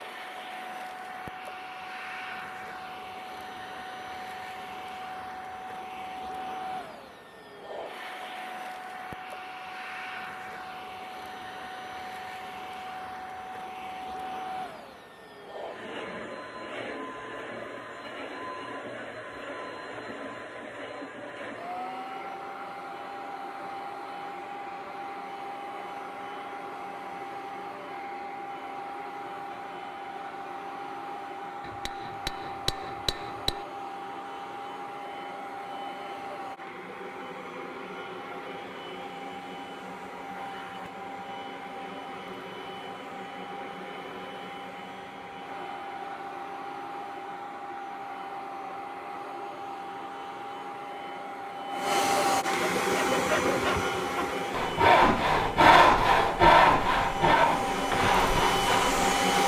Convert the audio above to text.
(no speech)